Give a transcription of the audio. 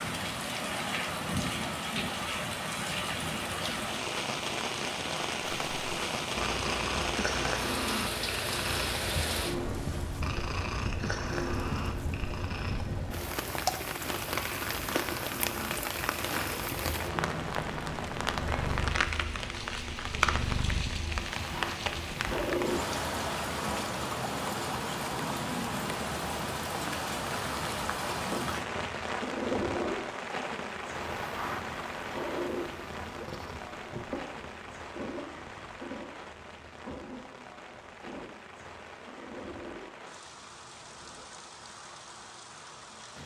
(no speech)